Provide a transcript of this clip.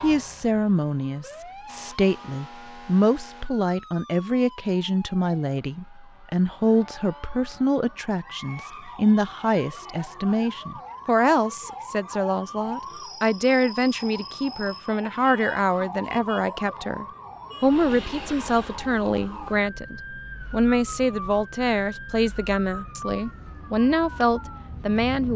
He is ceremonious, stately, most polite on every occasion to my lady, and holds her personal attractions in the highest estimation. For else, said Sir Launcelot, I dare adventure me to keep her from an harder hour than ever I kept her. Homer repeats himself eternally, granted. One may say that Voltaire plays the gamin. One now felt the man who